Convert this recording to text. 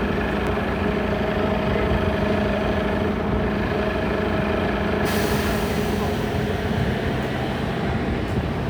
(no speech)